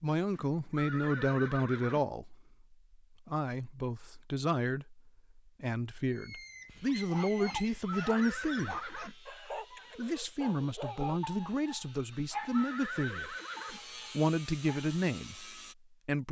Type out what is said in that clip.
My uncle made no doubt about it at all. I both desired and feared. These are the molar teeth of the Dinotheria. This femur must have belonged to the greatest of those beasts, the Megatheria. Wanted to give it a name, and